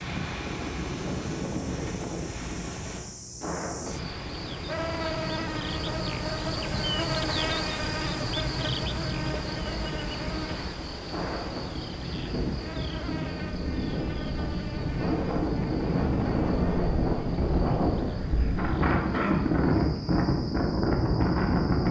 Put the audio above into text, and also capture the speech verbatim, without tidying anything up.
(no speech)